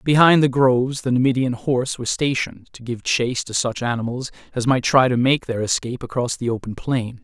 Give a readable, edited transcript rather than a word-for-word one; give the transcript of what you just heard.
Behind the groves, the Numidian horse was stationed to give chase to such animals as might try to make their escape across the open plain.